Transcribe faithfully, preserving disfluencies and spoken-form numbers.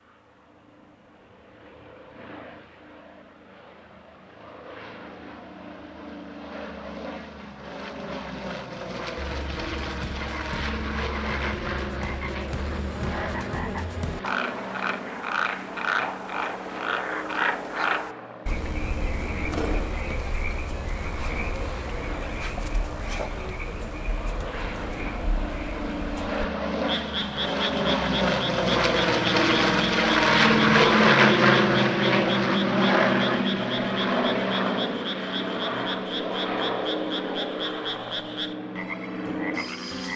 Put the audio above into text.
(no speech)